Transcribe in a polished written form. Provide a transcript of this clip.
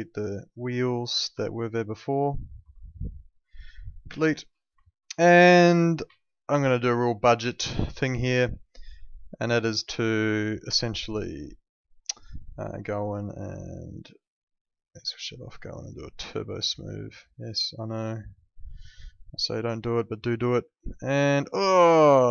the wheels that were there before. Delete. And I'm going to do a real budget thing here, and that is to essentially go in and switch it off, go in and do a turbo smooth. Yes, I know. I say don't do it, but do it. And oh!